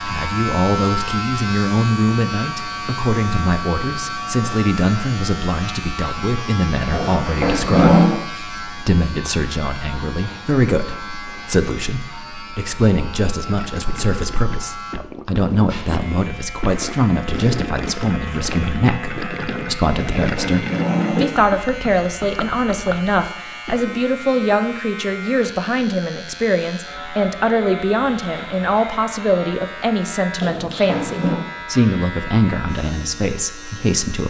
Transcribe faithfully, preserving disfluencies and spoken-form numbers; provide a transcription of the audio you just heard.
Had you all those keys in your own room at night, according to my orders, since Lady Dunfern was obliged to be dealt with in the manner already described?" demanded Sir John angrily. "Very good," said Lucian, explaining just as much as would serve his purpose. "I don't know if that motive is quite strong enough to justify this woman in risking her neck," responded the barrister. "We thought of her carelessly and honestly enough, as a beautiful young creature years behind him in experience, and utterly beyond him in all possibility of any sentimental fancy." Seeing the look of anger on Diana's face, he hastened to